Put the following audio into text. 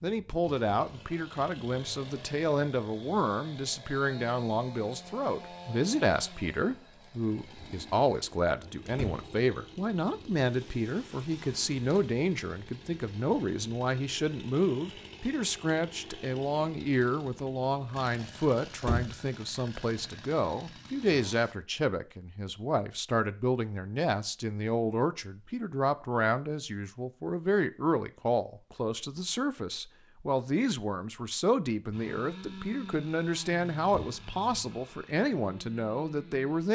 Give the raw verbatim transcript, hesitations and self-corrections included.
Then he pulled it out, and Peter caught a glimpse of the tail end of a worm disappearing down Long Bill's throat. "What is it?" asked Peter, who is always glad to do anyone a favor. "Why not?" demanded Peter, for he could see no danger and could think of no reason why he shouldn't move. Peter scratched a long ear with a long hind foot, trying to think of some place to go. A few days after Chebec and his wife started building their nest in the Old Orchard, Peter dropped around as usual for a very early call, close to the surface. Well, these worms were so deep in the earth that Peter couldn't understand how it was possible for anyone to know that they were there.